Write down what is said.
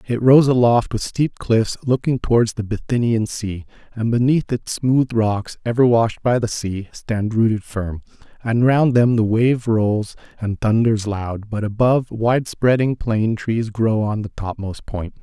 It rose aloft with steep cliffs looking towards the Bithynian Sea, and beneath its smooth rocks, ever washed by the sea, stand rooted firm. And round them the wave rolls and thunders loud, but above, wide-spreading plane trees grow on the topmost point.